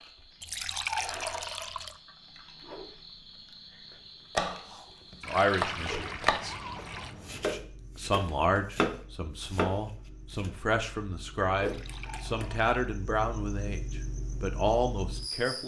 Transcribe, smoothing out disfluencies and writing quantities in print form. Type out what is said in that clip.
Irish Michigan's. Some large, some small, some fresh from the scribe, some tattered and brown with age, but all most carefully